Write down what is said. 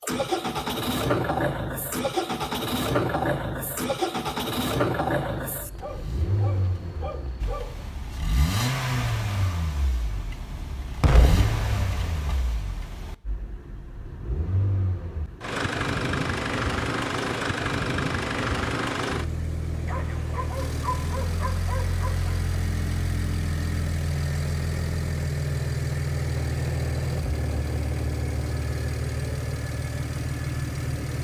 (no speech)